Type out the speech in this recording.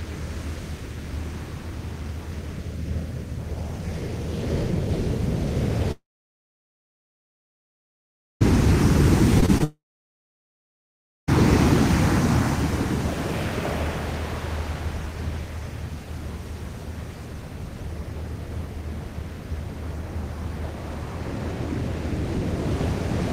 (no speech)